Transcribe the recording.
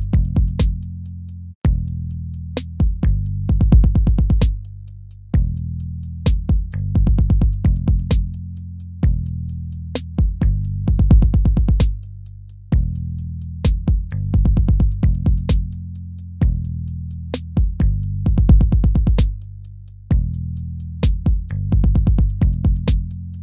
(no speech)